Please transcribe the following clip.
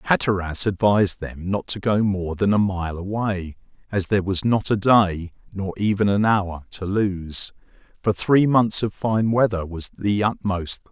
Hatteras advised them not to go more than a mile away, as there was not a day, nor even an hour, to lose, for 3 months of fine weather was the utmost